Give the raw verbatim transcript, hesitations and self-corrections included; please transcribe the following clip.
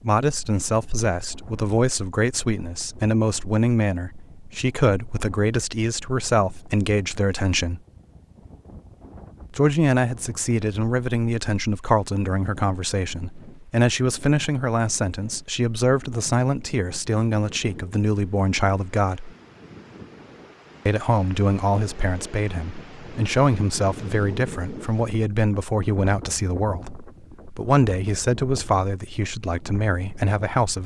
Modest and self-possessed, with a voice of great sweetness and a most winning manner, she could, with the greatest ease to herself, engage their attention. Georgiana had succeeded in riveting the attention of Carlton during her conversation, and as she was finishing her last sentence, she observed the silent tear stealing down the cheek of the newly born child of God. He stayed at home doing all his parents bade him, and showing himself very different from what he had been before he went out to see the world. But one day he said to his father that he should like to marry and have a house of